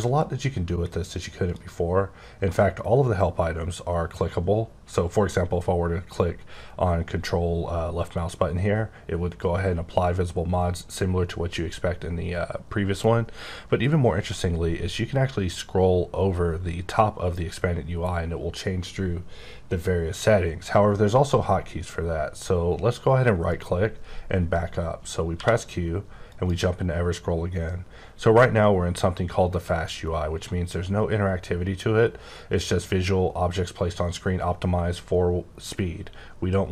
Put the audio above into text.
There's a lot that you can do with this that you couldn't before. In fact, all of the help items are clickable. So for example, if I were to click on Control left mouse button here, it would go ahead and apply visible mods similar to what you expect in the previous one. But even more interestingly is you can actually scroll over the top of the expanded UI and it will change through the various settings. However, there's also hotkeys for that. So let's go ahead and right click and back up. So we press Q and we jump into Everscroll again. So right now we're in something called the fast UI, which means there's no interactivity to it. It's just visual objects placed on screen optimized for speed. We don't